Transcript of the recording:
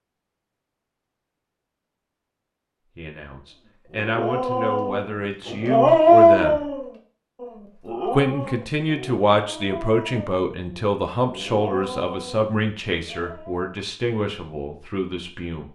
he announced. And I want to know whether it's you or them. Quentin continued to watch the approaching boat until the humped shoulders of a submarine chaser were distinguishable through the spume.